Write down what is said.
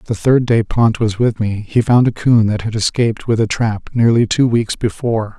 The third day Pont was with me, he found a coon that had escaped with a trap nearly 2 weeks before.